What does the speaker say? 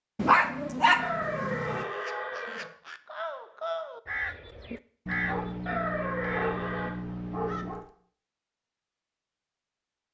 (no speech)